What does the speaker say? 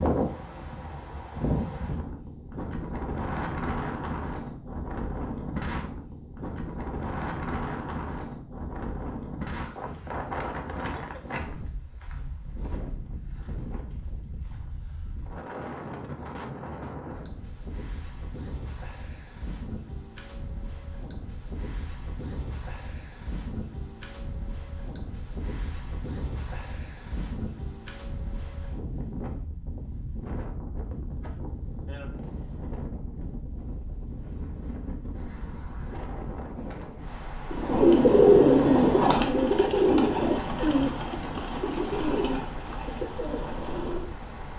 (no speech)